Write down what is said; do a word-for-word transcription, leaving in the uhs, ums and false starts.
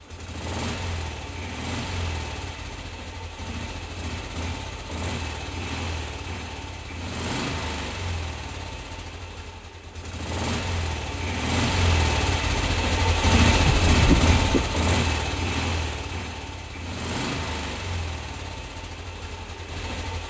(no speech)